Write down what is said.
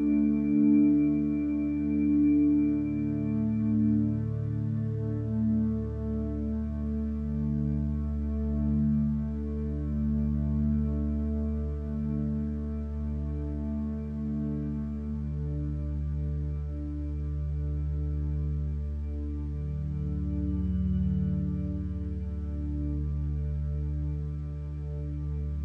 (no speech)